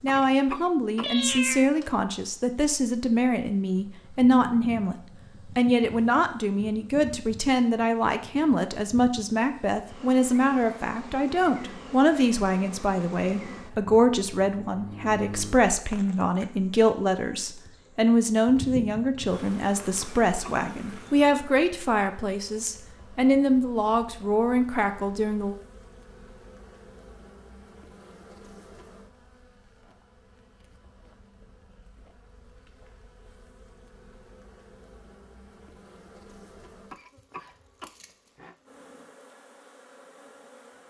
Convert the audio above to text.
Now I am humbly and sincerely conscious that this is a demerit in me and not in Hamlet, and yet it would not do me any good to pretend that I like Hamlet as much as Macbeth, when as a matter of fact I don't. One of these wagons, by the way, a gorgeous red one, had Express painted on it in gilt letters, and was known to the younger children as the Spress wagon. We have great fireplaces, and in them the logs roar and crackle during the